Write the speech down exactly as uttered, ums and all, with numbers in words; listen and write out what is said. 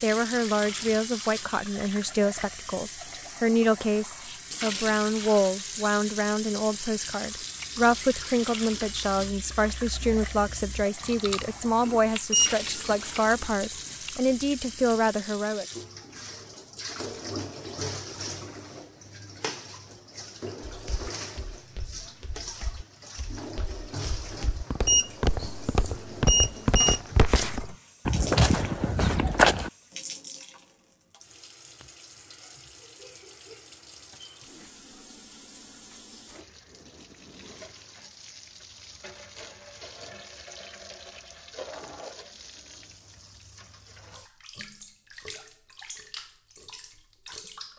There were her large reels of white cotton and her steel spectacles, her needle case of brown wool wound round an old postcard, rough with crinkled limpet shells and sparsely strewn with locks of dry seaweed. A small boy has to stretch his legs far apart, and indeed to feel rather heroic.